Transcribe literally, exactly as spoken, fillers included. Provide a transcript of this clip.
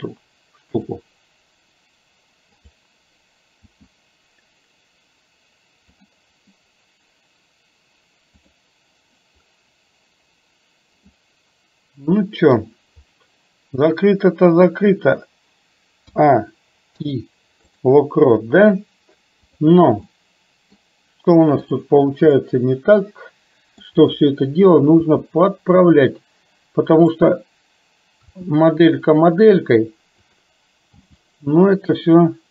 とここ。Ну чё, закрыто-то закрыто. А, и локрот, да? Но, что у нас тут получается не так, что все это дело нужно подправлять. Потому что моделька моделькой, но это все